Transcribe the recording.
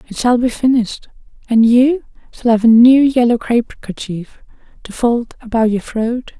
it shall be finished, and you shall have a new yellow crape kerchief to fold about your throat